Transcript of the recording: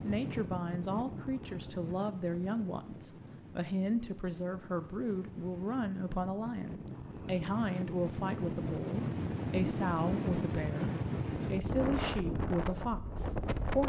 Nature binds all creatures to love their young ones. A hen to preserve her brood will run upon a lion, a hind will fight with a bull, a sow with a bear, a silly sheep with a fox.